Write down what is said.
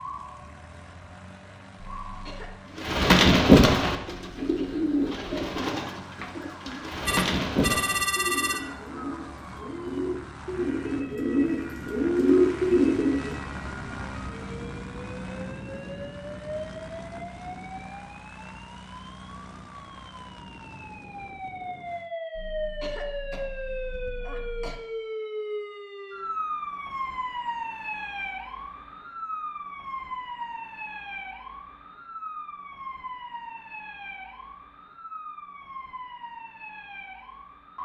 (no speech)